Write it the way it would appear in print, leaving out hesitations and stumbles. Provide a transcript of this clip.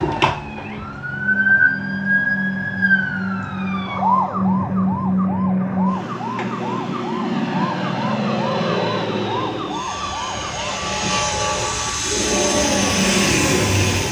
(no speech)